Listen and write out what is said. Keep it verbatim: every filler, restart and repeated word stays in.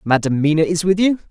Madam Mina is with you?